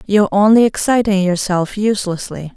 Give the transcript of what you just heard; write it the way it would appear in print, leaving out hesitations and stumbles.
You're only exciting yourself uselessly.